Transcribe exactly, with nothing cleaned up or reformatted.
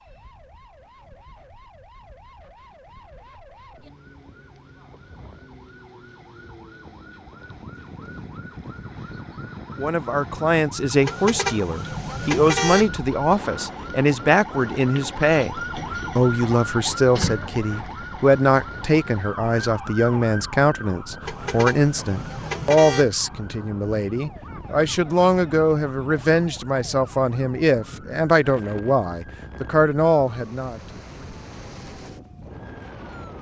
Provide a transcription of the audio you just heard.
One of our clients is a horse dealer. He owes money to the office and is backward in his pay. "Oh, you love her still," said Kitty, who had not taken her eyes off the young man's countenance for an instant. "All this," continued Milady, "I should long ago have revenged myself on him if, and I don't know why, the Cardinal had not..."